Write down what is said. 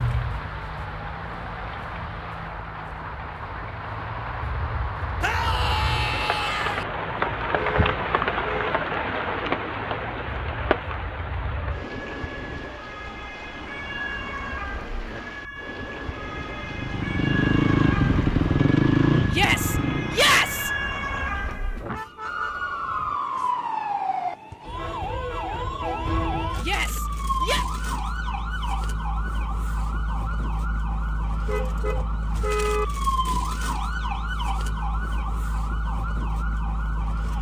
(no speech)